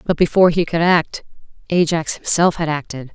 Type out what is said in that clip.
But before he could act, Ajax himself had acted.